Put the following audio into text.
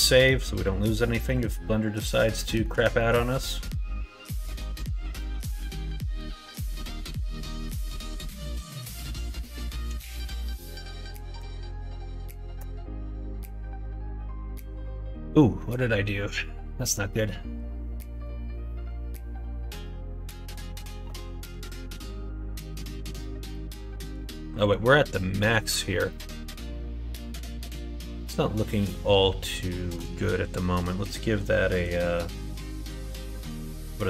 save so we don't lose anything if Blender decides to crap out on us. Ooh, what did I do? That's not good. Oh wait, we're at the max here. It's not looking all too good at the moment. Let's give that a, what